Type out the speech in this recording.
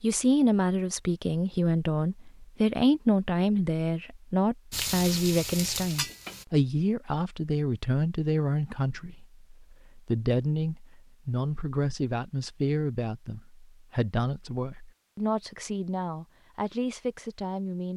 You see, in a manner of speaking, he went on, there ain't no time there, not as we reckons time. A year after their return to their own country, the deadening, non-progressive atmosphere about them had done its work. Not succeed now. At least fix the time, you mean.